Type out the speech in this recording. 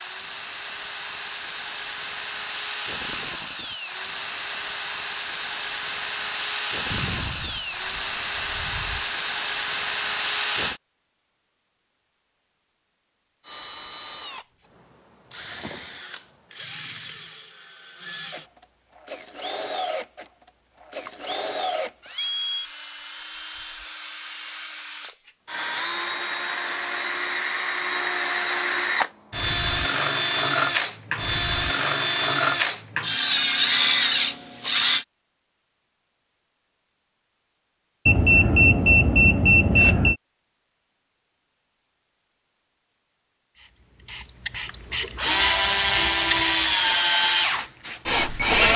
(no speech)